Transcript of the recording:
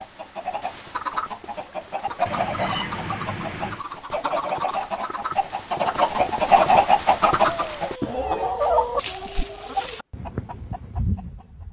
(no speech)